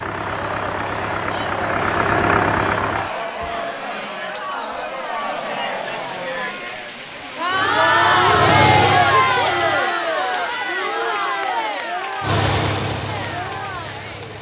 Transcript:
(no speech)